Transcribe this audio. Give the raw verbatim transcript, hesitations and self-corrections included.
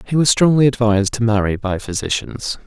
He was strongly advised to marry by physicians.